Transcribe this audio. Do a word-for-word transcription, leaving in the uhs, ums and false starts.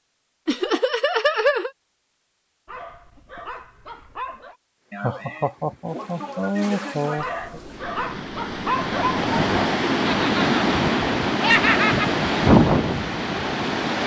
(no speech)